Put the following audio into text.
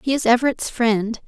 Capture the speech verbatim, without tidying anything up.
He is Everett's friend,